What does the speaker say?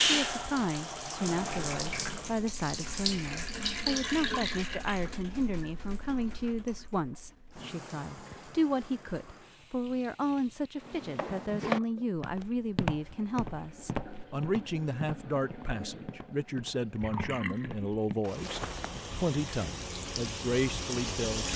He was surprised, soon afterwards, by the sight of Selina. "I would not let Mr. Ireton hinder me from coming to you this once," she cried, "do what he could, for we are all in such a fidget that there's only you I really believe can help us." On reaching the half-dark passage, Richard said to Moncharmin in a low voice, 20 tons had gracefully filled